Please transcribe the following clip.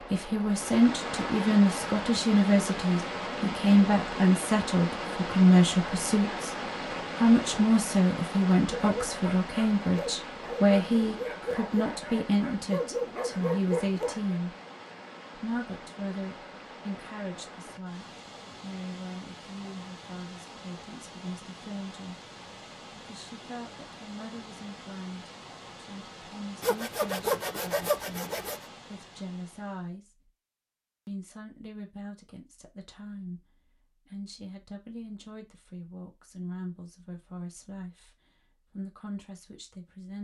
If he were sent to even the Scottish universities, he came back unsettled for commercial pursuits. How much more so if he went to Oxford or Cambridge, where he could not be entered till he was 18. Margaret rather encouraged this work. Mary well knew her father's acquaintance with Mr. Fillinger, because she felt that her mother was inclined to promise no friendship with jealous eyes, been silently rebelled against at the time, and she had doubly enjoyed the free walks and rambles of her forest life, from the contrast which they presented